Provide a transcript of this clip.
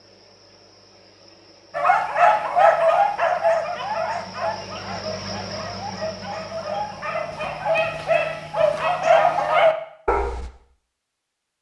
(no speech)